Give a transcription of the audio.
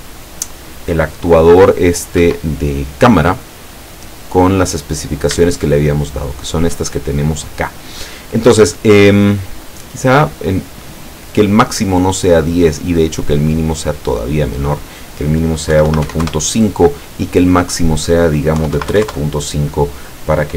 actuador de cámara con las especificaciones que le habíamos dado, que son estas que tenemos acá. Entonces, quizá que el máximo no sea 10 y de hecho que el mínimo sea todavía menor, que el mínimo sea 1.5 y que el máximo sea, digamos, de 3.5 para que